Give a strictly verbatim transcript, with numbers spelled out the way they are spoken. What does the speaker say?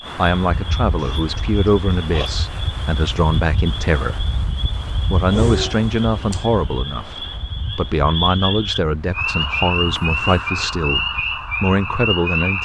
I am like a traveler who has peered over an abyss and has drawn back in terror. What I know is strange enough and horrible enough, but beyond my knowledge there are depths and horrors more frightful still, more incredible than any